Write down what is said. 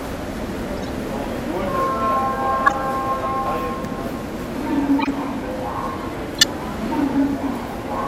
(no speech)